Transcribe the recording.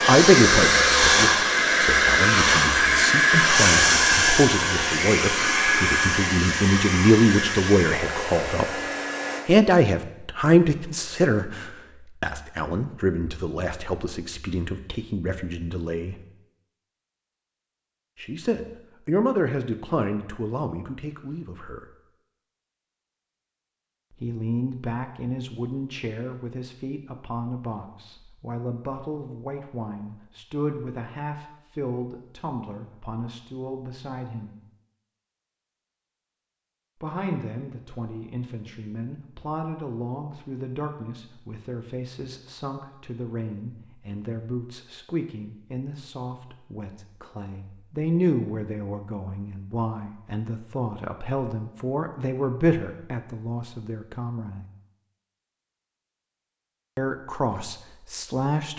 I beg your pardon, but Alan returned to the seat and tried to compose it with the lawyer, with a intervening image of Neelie which the lawyer had called up. "Can't I have time to consider?" asked Alan, driven to the last helpless expedient of taking refuge in delay. "She said your mother has declined to allow me to take leave of her." He leaned back in his wooden chair with his feet upon a box, while a bottle of white wine stood with a half-filled tumbler upon a stool beside him. Behind them the 20 infantrymen plodded along through the darkness with their faces sunk to the rain and their boots squeaking in the soft, wet clay. They knew where they were going and why, and the thought upheld them, for they were bitter at the loss of their comrade. Their cross slashed